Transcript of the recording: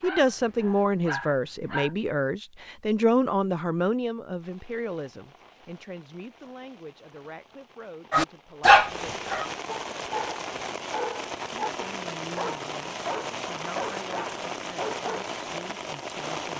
He does something more in his verse, it may be urged, than drone on the harmonium of imperialism and transmute the language of the Ratcliffe Road into polite